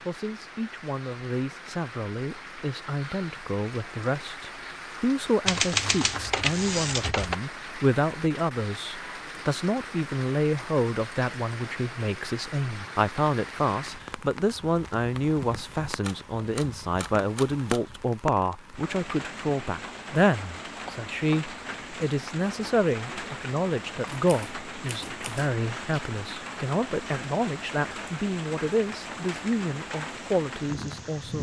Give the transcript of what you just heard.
Well, since each one of these severally is identical with the rest, whosoever seeks any one of them without the others does not even lay hold of that one which he makes his aim. I found it fast, but this one I knew was fastened on the inside by a wooden bolt or bar, which I could draw back. Then, said she, it is necessary to acknowledge that God is very happiness. Cannot but acknowledge that, being what it is, this union of qualities is also